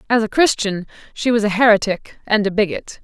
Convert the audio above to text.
As a Christian, she was a heretic and a bigot.